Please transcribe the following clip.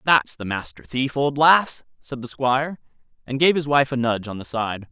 "That's the master thief, old lass," said the squire, and gave his wife a nudge on the side.